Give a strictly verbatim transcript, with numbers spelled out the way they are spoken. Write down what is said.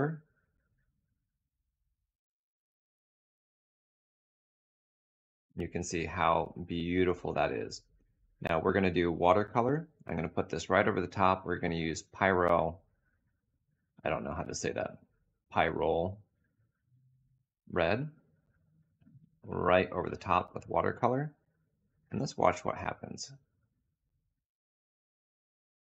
You can see how beautiful that is. Now we're going to do watercolor. I'm going to put this right over the top. We're going to use Pyrrol. I don't know how to say that. Pyrrol red right over the top with watercolor. And let's watch what happens.